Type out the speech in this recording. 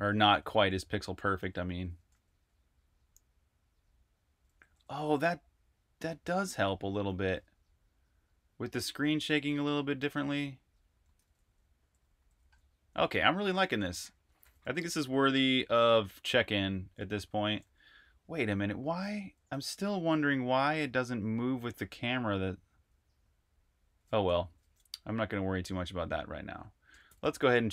Or not quite as pixel perfect, I mean. Oh, that does help a little bit. With the screen shaking a little bit differently. Okay, I'm really liking this. I think this is worthy of check-in at this point. Wait a minute, why? I'm still wondering why it doesn't move with the camera. Oh well, I'm not going to worry too much about that right now. Let's go ahead and